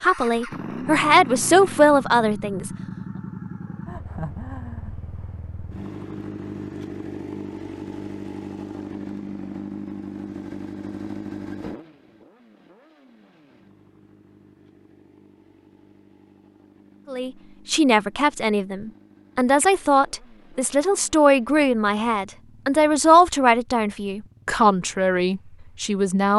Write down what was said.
Happily, her head was so full of other things. She never kept any of them, and as I thought, this little story grew in my head, and I resolved to write it down for you. Contrary, she was now